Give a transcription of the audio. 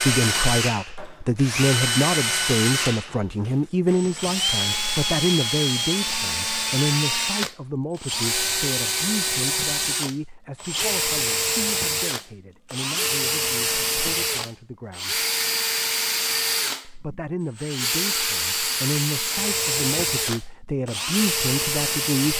He then cried out that these men had not abstained from affronting him even in his lifetime, but that in the very daytime, and in the sight of the multitude, they had abused him to that degree as to fall upon what he had dedicated, and in that way the Jews had pulled it down to the ground. But that in the very daytime, and in the sight of the multitude, they had abused him to that degree